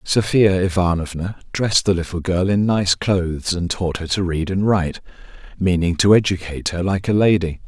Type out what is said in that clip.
Sofia Ivanovna dressed the little girl in nice clothes and taught her to read and write, meaning to educate her like a lady.